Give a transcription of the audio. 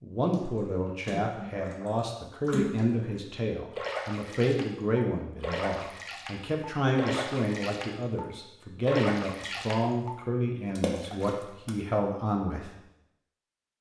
One poor little chap had lost the curly end of his tail. I'm afraid the gray one bit it off, and kept trying to swing like the others, forgetting that strong curly end was what he held on with.